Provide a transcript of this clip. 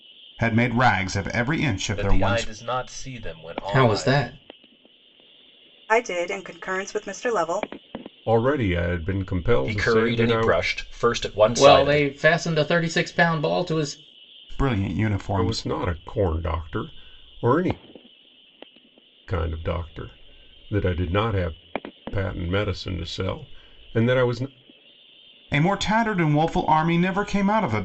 had made rags of every inch of their once... does not see them when all... How was that? I did, in concurrence with Mr. Lovell. Already I had been compelled to say... He curried and he brushed, first at one side... Well, they fastened a 36-pound ball to his... brilliant uniform. I was not a corn doctor, or any kind of doctor, that I did not have patent medicine to sell, and that I was... A more tattered and woeful army never came out of a